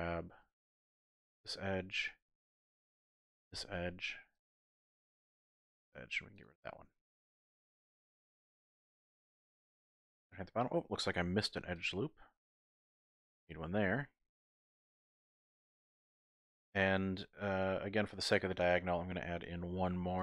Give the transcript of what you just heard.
grab this edge, this edge, and we can get rid of that one. At the bottom. Oh, looks like I missed an edge loop. Need one there. And again, for the sake of the diagonal, I'm going to add in one more.